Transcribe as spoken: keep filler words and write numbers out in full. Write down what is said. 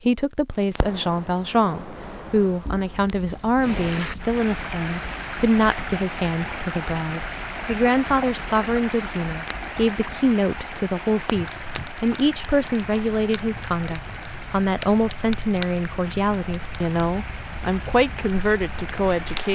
He took the place of Jean Valjean, who, on account of his arm being still in a sling, could not give his hand to the bride. The grandfather's sovereign good humor gave the keynote to the whole feast, and each person regulated his conduct on that almost centenarian cordiality. You know, I'm quite converted to coeducation.